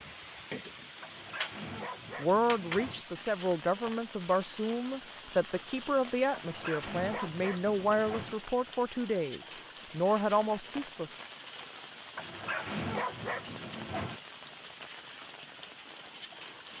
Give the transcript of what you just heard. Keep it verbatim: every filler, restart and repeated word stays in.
Word reached the several governments of Barsoom that the keeper of the atmosphere plant had made no wireless report for two days, nor had almost ceaseless.